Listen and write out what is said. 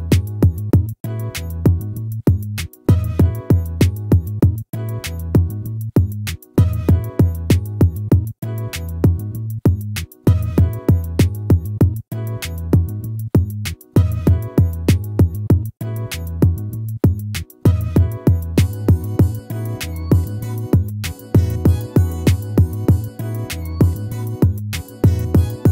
(no speech)